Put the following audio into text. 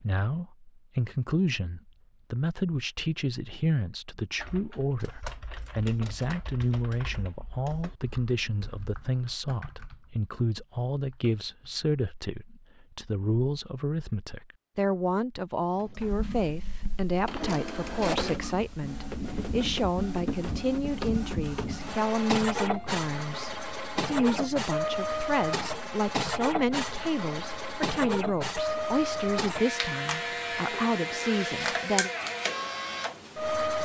Now, in conclusion, the method which teaches adherence to the true order and an exact enumeration of all the conditions of the thing sought includes all that gives certitude to the rules of arithmetic. Their want of all pure faith and appetite for coarse excitement is shown by continued intrigues, calumnies, and crimes. He uses a bunch of threads like so many cables for tiny ropes. Oysters at this time are out of season.